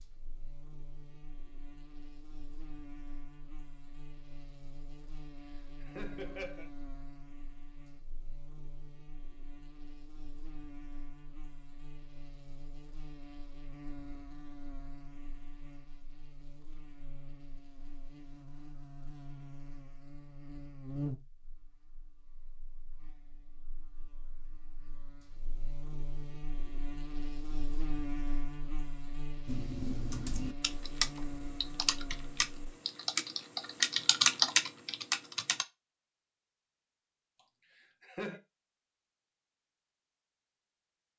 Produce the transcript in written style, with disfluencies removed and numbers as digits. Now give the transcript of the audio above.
(no speech)